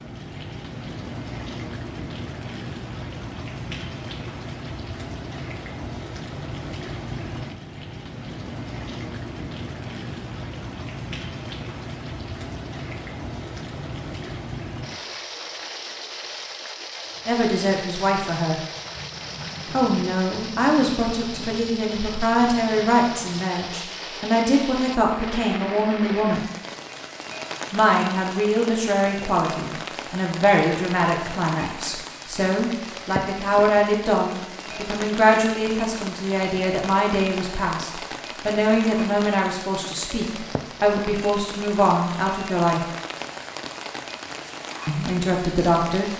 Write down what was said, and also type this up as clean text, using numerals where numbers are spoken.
Never desert his wife for her. Oh no, I was brought up to believe in proprietary rights in marriage, and I did what I thought became a womanly woman. Mine had real literary quality, and a very dramatic climax, so, like a coward I lived on, becoming gradually accustomed to the idea that my day was past, but knowing that the moment I was forced to speak, I would be forced to move on out of her life. Interrupted the doctor.